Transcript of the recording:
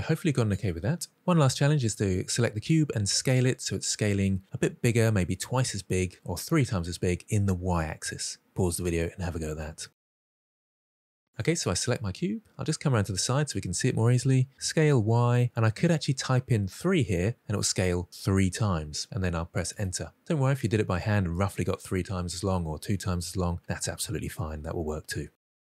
Hopefully gotten okay with that. One last challenge is to select the cube and scale it so it's scaling a bit bigger, maybe twice as big or 3 times as big in the y-axis. Pause the video and have a go at that. Okay, so I select my cube. I'll just come around to the side so we can see it more easily. Scale Y, and I could actually type in 3 here and it will scale 3 times, and then I'll press enter. Don't worry if you did it by hand and roughly got 3 times as long or 2 times as long, that's absolutely fine, that will work too.